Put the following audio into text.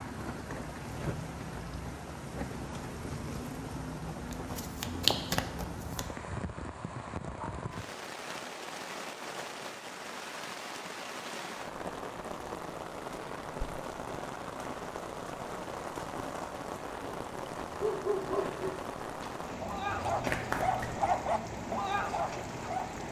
(no speech)